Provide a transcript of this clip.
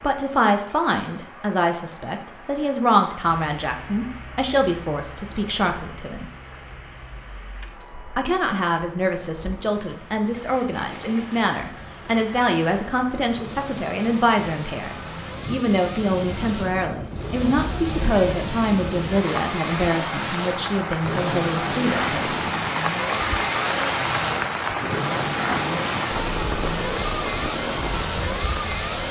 But if I find, as I suspect, that he has wronged Comrade Jackson, I shall be forced to speak sharply to him. I cannot have his nervous system jolted and disorganized in this manner, and his value as a confidential secretary and adviser impaired, even though it be only temporarily. It was not to be supposed that time would give Lydia that embarrassment from which she had been so wholly freed at first.